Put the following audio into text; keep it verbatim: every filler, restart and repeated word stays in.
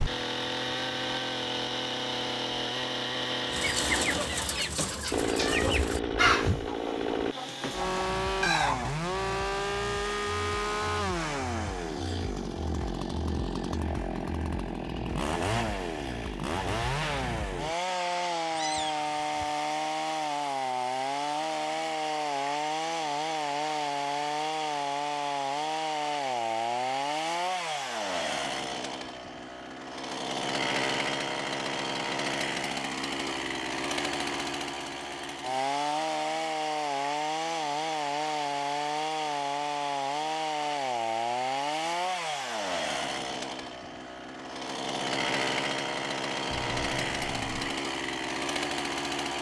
(no speech)